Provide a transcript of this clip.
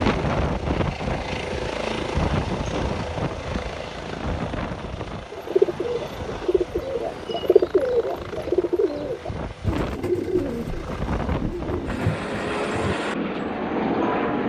(no speech)